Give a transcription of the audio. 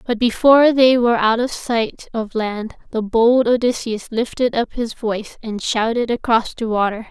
But before they were out of sight of land, the bold Odysseus lifted up his voice and shouted across the water,